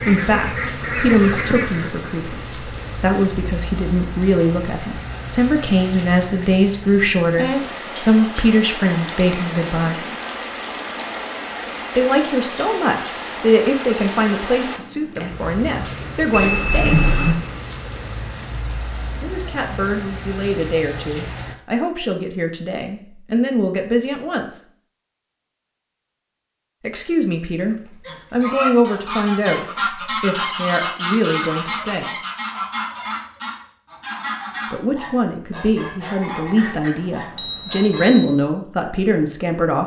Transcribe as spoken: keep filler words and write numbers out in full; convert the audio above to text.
In fact, Peter mistook him for Cooper. That was because he didn't really look at him. September came, and as the days grew shorter, some of Peter's friends bade him goodbye. They like here so much that if they can find a place to suit them for a nest, they're going to stay. Missus Catbird was delayed a day or two. I hope she'll get here today, and then we'll get busy at once. Excuse me, Peter. I'm going over to find out if they are really going to stay. But which one it could be, he hadn't the least idea. Jenny Wren will know, thought Peter, and scampered off.